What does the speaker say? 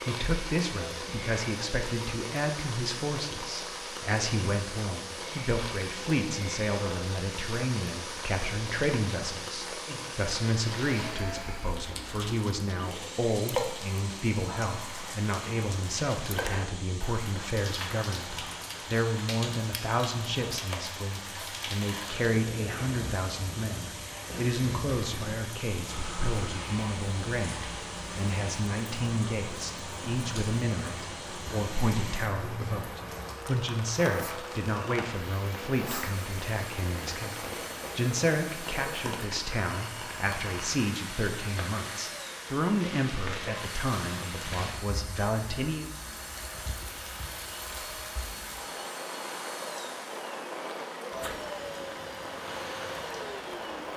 He took this route because he expected to add to his forces. As he went along, he built great fleets and sailed over the Mediterranean, capturing trading vessels. Thessalus agreed to his proposal, for he was now old and in feeble health, and not able himself to attend to the important affairs of government. There were more than 1,000 ships in this fleet, and they carried 800,000 men. It is enclosed by arcades with pillars of marble and granite, and has 19 gates, each with a minaret, or pointed tower above it. Genseric did not wait for the Roman fleet to come to attack Henry's capital. Genseric captured this town after a siege of 13 months. The Roman emperor at the time of the plot was Valentinian.